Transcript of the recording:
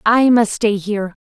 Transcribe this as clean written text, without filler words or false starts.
I must stay here.